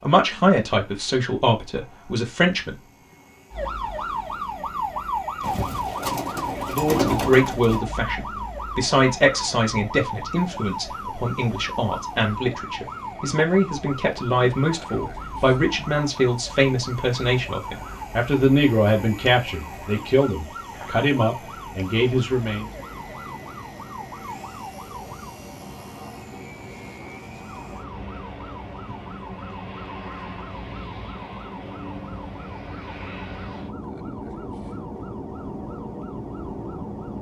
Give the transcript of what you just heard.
A much higher type of social arbiter was a Frenchman. Into the great world of fashion, besides exercising a definite influence upon English art and literature. His memory has been kept alive most of all by Richard Mansfield's famous impersonation of him. After the Negro had been captured, they killed him, cut him up, and gave his remains.